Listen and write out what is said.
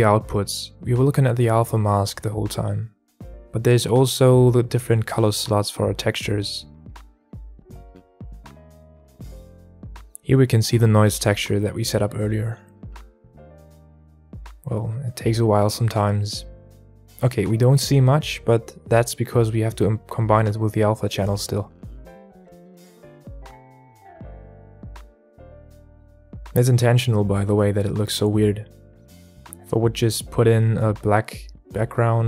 outputs, we were looking at the alpha mask the whole time. But there's also the different color slots for our textures. Here we can see the noise texture that we set up earlier. Well, it takes a while sometimes. Okay, we don't see much, but that's because we have to combine it with the alpha channel still. It's intentional, by the way, that it looks so weird. If I would just put in a black background